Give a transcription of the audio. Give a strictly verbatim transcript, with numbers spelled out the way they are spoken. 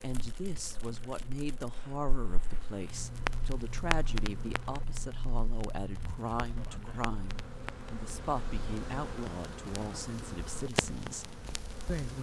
And this was what made the horror of the place, till the tragedy of the opposite hollow added crime to crime, and the spot became outlawed to all sensitive citizens.